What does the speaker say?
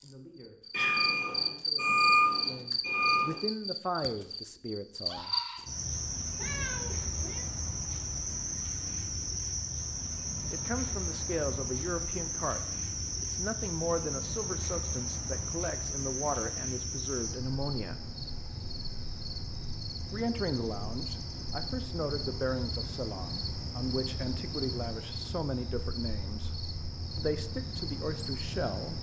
the leader until it comes when within the fires the spirits are. It comes from the scales of a European carp. It's nothing more than a silver substance that collects in the water and is preserved in ammonia. Re-entering the lounge, I first noted the bearings of Ceylon, on which antiquity lavished so many different names. They stick to the oyster's shell,